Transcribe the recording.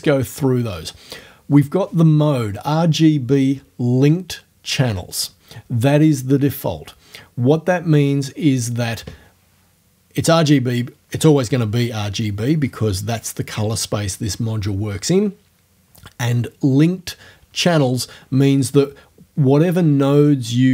Go through those. We've got the mode, RGB linked channels. That is the default. What that means is that it's RGB, it's always going to be RGB because that's the color space this module works in. And linked channels means that whatever nodes you